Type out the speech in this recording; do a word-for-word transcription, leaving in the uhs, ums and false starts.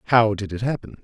How did it happen?